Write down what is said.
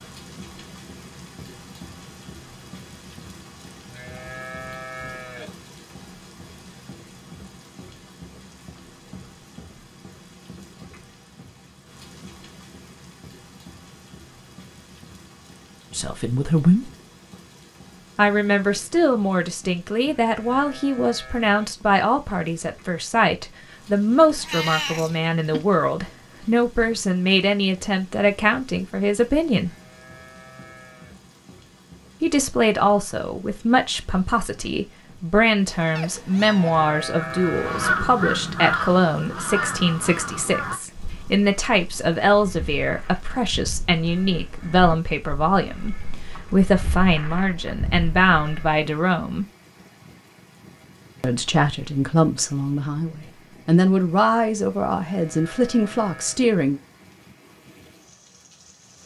Herself in with her wound? I remember still more distinctly that while he was pronounced by all parties at first sight the most remarkable man in the world, no person made any attempt at accounting for his opinion. He displayed also, with much pomposity, Brantôme's Memoirs of Duels, published at Cologne, 1666. In the types of Elzevir, a precious and unique vellum paper volume, with a fine margin, and bound by Derome. Birds chattered in clumps along the highway, and then would rise over our heads in flitting flocks, steering